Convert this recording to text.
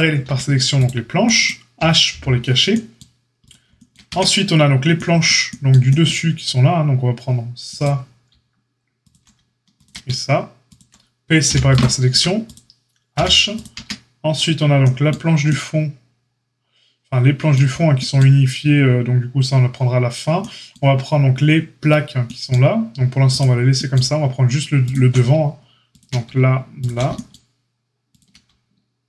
par sélection, donc les planches, H pour les cacher. Ensuite, on a donc les planches donc du dessus qui sont là, hein, donc on va prendre ça et ça. P séparé par sélection, H. Ensuite, on a donc la planche du fond, enfin les planches du fond hein, qui sont unifiées, donc du coup ça on la prendra à la fin. On va prendre donc les plaques hein, qui sont là, donc pour l'instant on va les laisser comme ça, on va prendre juste le devant, hein. Donc là, là.